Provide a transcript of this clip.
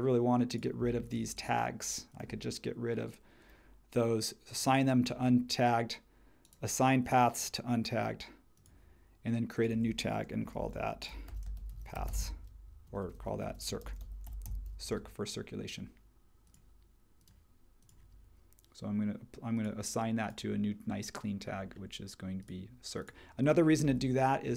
really wanted to get rid of these tags, I could just get rid of those, assign them to untagged, assign paths to untagged, and then create a new tag and call that paths, or call that circ for circulation. So I'm gonna assign that to a new nice clean tag, which is going to be circ. Another reason to do that is